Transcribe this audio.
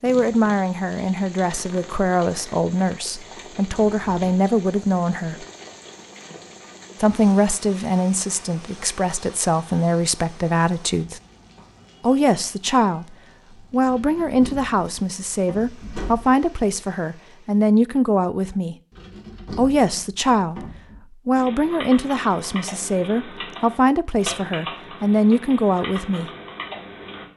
They were admiring her in her dress of the querulous old nurse, and told her how they never would have known her. Something restive and insistent expressed itself in their respective attitudes. "Oh yes, the child. Well, bring her into the house, Mrs. Saver. I'll find a place for her, and then you can go out with me." "Oh yes, the child. Well, bring her into the house, Mrs. Saver. I'll find a place for her, and then you can go out with me."